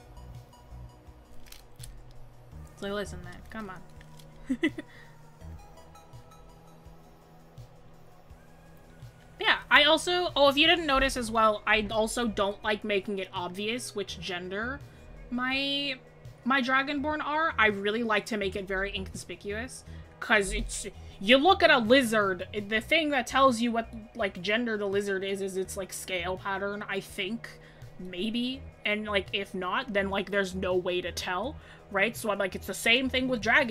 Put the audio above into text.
It's like, listen, man, come on. Yeah, I also, if you didn't notice as well, I also don't like making it obvious which gender my Dragonborn are. I really like to make it very inconspicuous, because it's, you look at a lizard, the thing that tells you what, like, gender the lizard is its, like, scale pattern, I think, maybe, and, like, if not, then, like, there's no way to tell, right? So I'm like, it's the same thing with dragons.